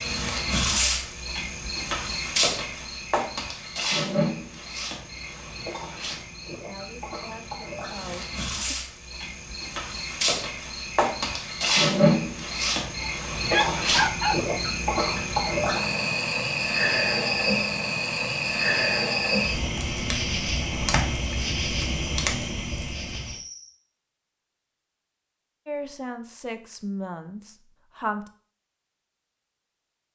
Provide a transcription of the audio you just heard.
The eldest cat in the house. Years and 6 months. Humped